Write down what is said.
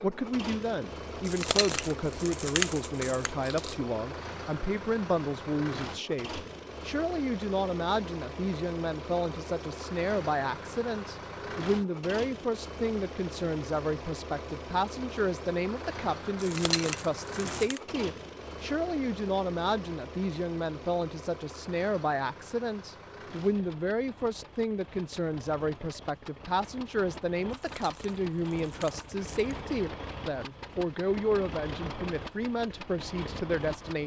What could we do then? Even clothes will cut through the wrinkles when they are tied up too long, and paper in bundles will lose its shape. Surely you do not imagine that these young men fell into such a snare by accident? When the very first thing that concerns every prospective passenger is the name of the captain to whom he entrusts his safety? Surely you do not imagine that these young men fell into such a snare by accident? When the very first thing that concerns every prospective passenger is the name of the captain to whom he entrusts his safety? Then, forego your revenge and permit free men to proceed to their destination.